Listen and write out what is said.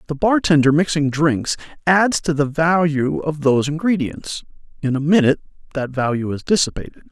The bartender mixing drinks adds to the value of those ingredients. In a minute, that value is dissipated.